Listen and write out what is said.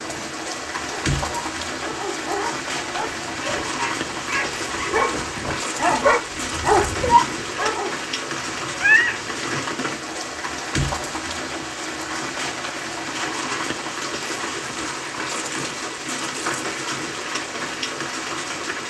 (no speech)